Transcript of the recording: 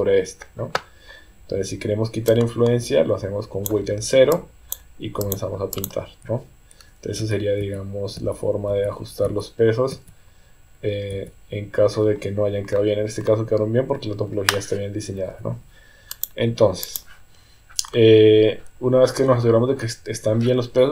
sobre este, ¿no? Entonces si queremos quitar influencia, lo hacemos con width en 0 y comenzamos a pintar, ¿no? Entonces esa sería, digamos, la forma de ajustar los pesos en caso de que no hayan quedado bien. En este caso quedaron bien porque la topología está bien diseñada, ¿no? Entonces, una vez que nos aseguramos de que están bien los pesos,